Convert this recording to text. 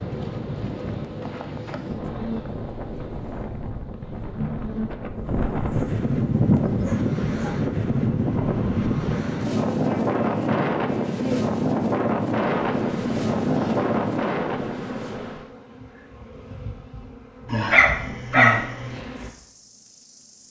(no speech)